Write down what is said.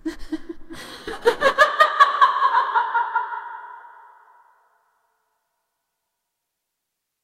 (no speech)